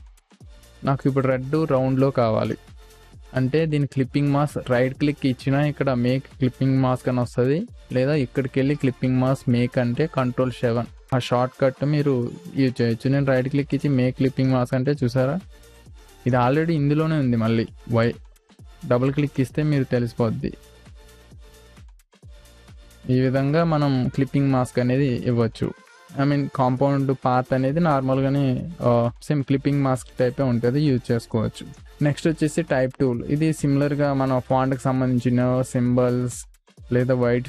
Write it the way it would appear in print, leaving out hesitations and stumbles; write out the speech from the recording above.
నాకు ఇప్పుడు రెడ్ రౌండ్లో కావాలి అంటే దీని క్లిప్పింగ్ మాస్క్ రైట్ క్లిక్ ఇచ్చినా ఇక్కడ మేక్ క్లిప్పింగ్ మాస్క్ అని వస్తుంది, లేదా ఇక్కడికి వెళ్ళి క్లిప్పింగ్ మాస్క్ మేక్ అంటే Ctrl+7 ఆ షార్ట్ కట్ మీరు యూజ్ చేయొచ్చు. నేను రైట్ క్లిక్ ఇచ్చి మేక్ క్లిప్పింగ్ మాస్క్ అంటే చూసారా ఇది ఆల్రెడీ ఇందులోనే ఉంది. మళ్ళీ డబుల్ క్లిక్ ఇస్తే మీరు తెలిసిపోద్ది. ఈ విధంగా మనం క్లిప్పింగ్ మాస్క్ అనేది ఇవ్వచ్చు. కాంపౌండ్ పాత్ అనేది నార్మల్గానే సేమ్ క్లిప్పింగ్ మాస్క్ టైపే ఉంటుంది, యూజ్ చేసుకోవచ్చు. నెక్స్ట్ వచ్చేసి టైప్ టూల్. ఇది సిమిలర్గా మన ఫాంట్కి సంబంధించిన సింబల్స్ లేదా వైట్